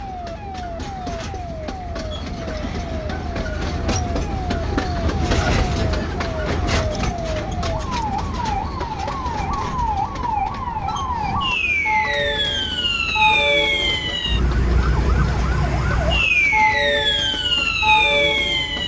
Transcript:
(no speech)